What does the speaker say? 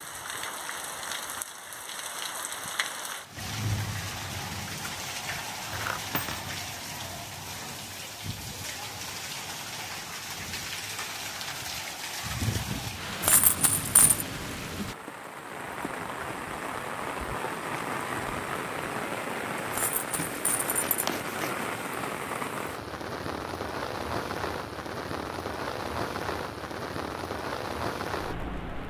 (no speech)